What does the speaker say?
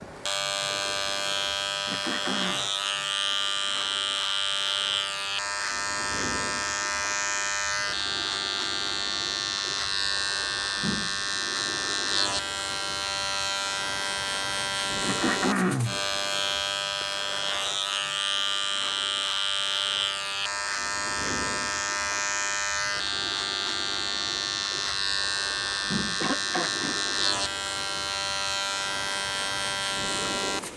(no speech)